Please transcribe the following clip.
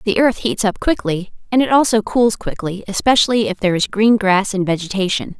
The earth heats up quickly, and it also cools quickly, especially if there is green grass and vegetation.